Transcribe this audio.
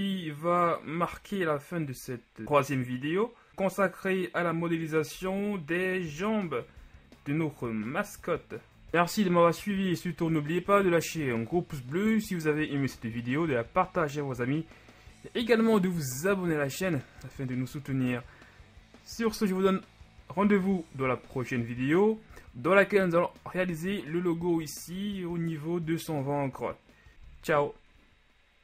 qui va marquer la fin de cette troisième vidéo consacrée à la modélisation des jambes de notre mascotte. Merci de m'avoir suivi et surtout n'oubliez pas de lâcher un gros pouce bleu si vous avez aimé cette vidéo, de la partager à vos amis et également de vous abonner à la chaîne afin de nous soutenir. Sur ce, je vous donne rendez-vous dans la prochaine vidéo dans laquelle nous allons réaliser le logo ici au niveau de son ventre. Ciao!